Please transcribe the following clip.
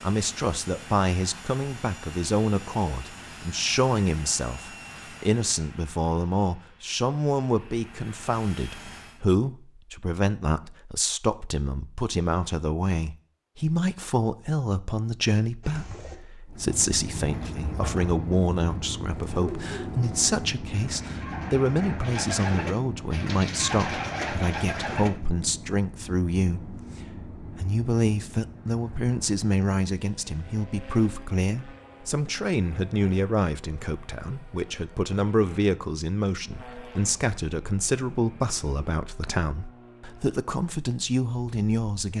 I mistrust that by his coming back of his own accord and showing himself innocent before them all, someone would be confounded, who, to prevent that, has stopped him and put him out of the way. He might fall ill upon the journey back, said Sissy faintly, offering a worn-out scrap of hope, and in such a case, there are many places on the road where he might stop, but I get hope and strength through you. And you believe that though appearances may rise against him, he'll be proved clear? Some train had newly arrived in Coketown, which had put a number of vehicles in motion, and scattered a considerable bustle about the town. That the confidence you hold in yours against